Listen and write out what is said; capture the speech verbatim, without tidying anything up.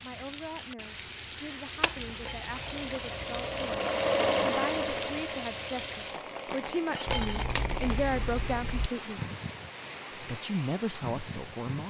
My overwrought nerves, due to the happenings of that afternoon visit to Belle Shore, combined with the grief that had possessed me, were too much for me, and here I broke down completely. But you never saw a silkworm